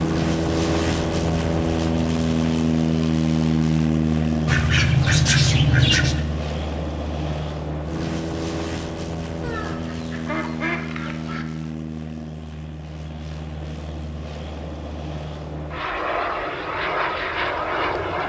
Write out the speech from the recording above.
(no speech)